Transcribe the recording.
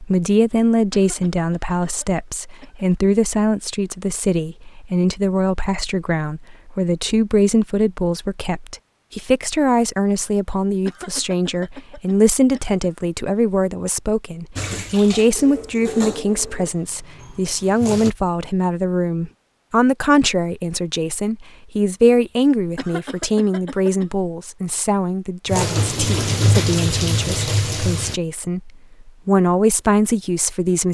Medea then led Jason down the palace steps, and through the silent streets of the city, and into the royal pasture ground, where the 2 brazen-footed bulls were kept. He fixed her eyes earnestly upon the youthful stranger, and listened attentively to every word that was spoken. And when Jason withdrew from the king's presence, this young woman followed him out of the room. "On the contrary," answered Jason, "he is very angry with me for taming the brazen bulls and sowing the dragon's teeth," said the enchantress. "Prince Jason, one always finds a use for these